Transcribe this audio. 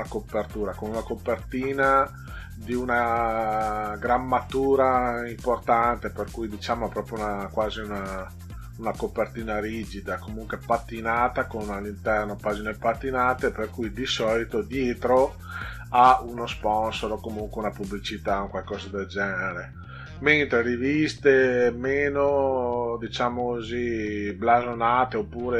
copertura, con una copertina di una grammatura importante, per cui diciamo proprio quasi una copertina rigida, comunque patinata, con all'interno pagine patinate, per cui di solito dietro ha uno sponsor o comunque una pubblicità o qualcosa del genere. Mentre riviste meno, diciamo così, blasonate oppure